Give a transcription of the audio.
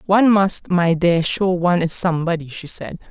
"One must, my dear, show one is somebody," she said.